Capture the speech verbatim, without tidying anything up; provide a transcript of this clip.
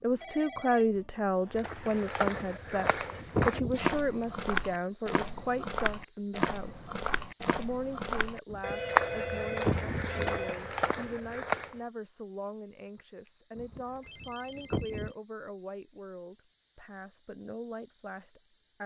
It was too cloudy to tell just when the sun had set, but she was sure it must be down, for it was quite dark in the house. The morning came at last, as morning often is, and the night never so long and anxious, and it dawned fine and clear over a white world. Passed, but no light flashed